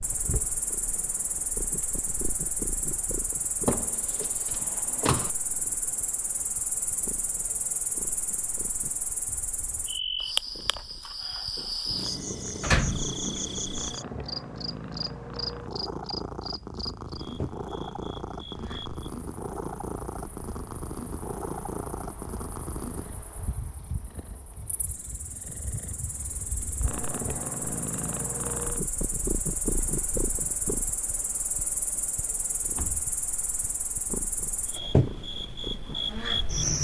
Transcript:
(no speech)